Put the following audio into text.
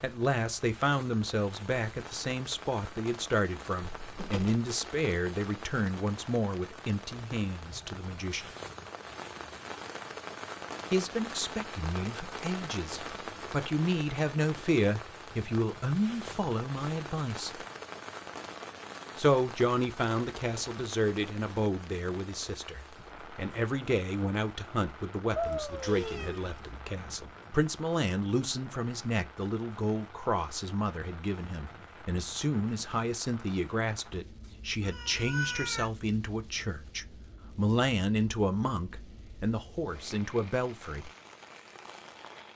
At last they found themselves back at the same spot they had started from, and in despair they returned once more with empty hands to the magician. "He has been expecting you for ages, but you need have no fear if you will only follow my advice." So Janni found the castle deserted and abode there with his sister, and every day went out to hunt with the weapons the Draken had left in the castle. Prince Milan loosened from his neck the little gold cross his mother had given him, and as soon as Hyacinthia grasped it, she had changed herself into a church, Milan into a monk, and the horse into a belfry.